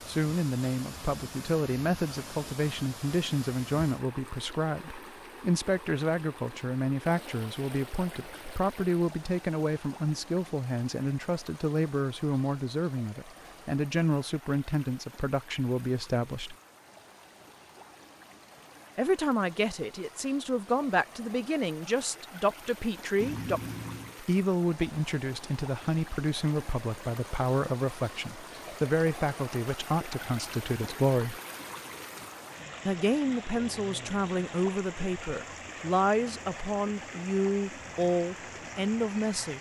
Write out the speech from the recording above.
Soon, in the name of public utility, methods of cultivation and conditions of enjoyment will be prescribed. Inspectors of agriculture and manufacturers will be appointed. Property will be taken away from unskillful hands and entrusted to laborers who are more deserving of it, and a general superintendence of production will be established. Every time I get it, it seems to have gone back to the beginning, just Dr. Petrie, Evil would be introduced into the honey-producing republic by the power of reflection, the very faculty which ought to constitute its glory. Again the pencil is travelling over the paper. Lies upon you all. End of message.